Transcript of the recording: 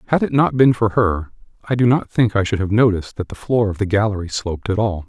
Had it not been for her, I do not think I should have noticed that the floor of the gallery sloped at all.